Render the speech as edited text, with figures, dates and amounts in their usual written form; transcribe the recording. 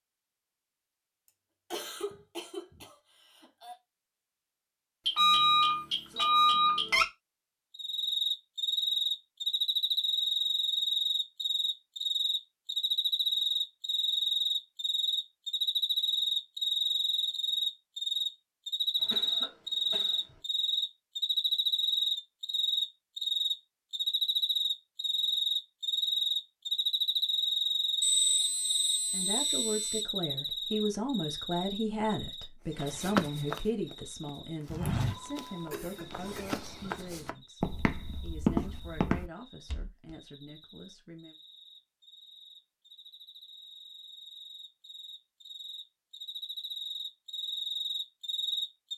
And afterwards declared he was almost glad he had it, because someone who pitied the small invalid sent him a book of photographs and engravings. He is named for a great officer, answered Nicholas, remembering.